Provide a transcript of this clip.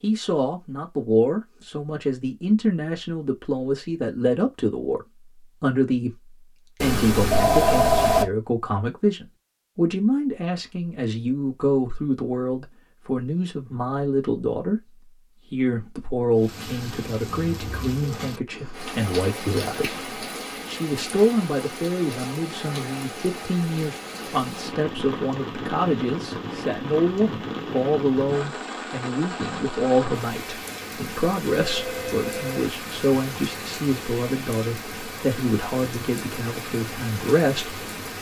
He saw not the war so much as the international diplomacy that led up to the war, under the anti-romantic and satirical comic vision. Would you mind asking as you go through the world for news of my little daughter? Here the poor old king took out a great green handkerchief and wiped her eyes. She was stolen by the fairies on Midsummer Eve 15 years. On the steps of one of the cottages sat an old woman, all alone and weeping with all her might. In progress, for the king was so anxious to see his beloved daughter that he would hardly give the cavalcade time to rest,